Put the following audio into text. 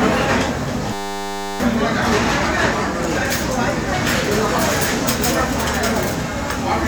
(no speech)